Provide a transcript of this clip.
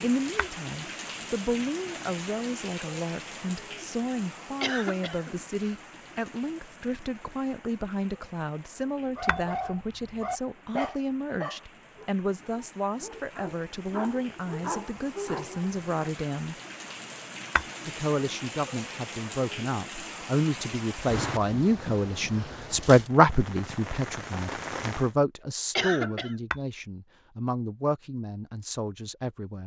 In the meantime, the balloon arose like a lark and, soaring far away above the city, at length drifted quietly behind a cloud similar to that from which it had so oddly emerged, and was thus lost forever to the wondering eyes of the good citizens of Rotterdam. The coalition government had been broken up, only to be replaced by a new coalition spread rapidly through Petrograd and provoked a storm of indignation among the working men and soldiers everywhere.